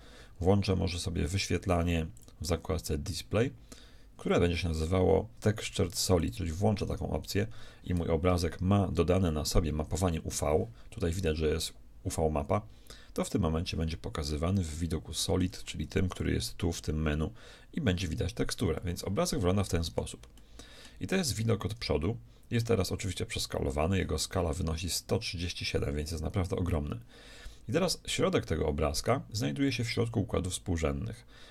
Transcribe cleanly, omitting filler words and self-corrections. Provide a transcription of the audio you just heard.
włączę może sobie wyświetlanie w zakładce Display, które będzie się nazywało Textured Solid, czyli włączę taką opcję i mój obrazek ma dodane na sobie mapowanie UV. Tutaj widać, że jest UV mapa. To w tym momencie będzie pokazywany w widoku Solid, czyli tym, który jest tu w tym menu i będzie widać teksturę, więc obrazek wygląda w ten sposób. I to jest widok od przodu. Jest teraz oczywiście przeskalowany, jego skala wynosi 137, więc jest naprawdę ogromny. I teraz środek tego obrazka znajduje się w środku układów współrzędnych.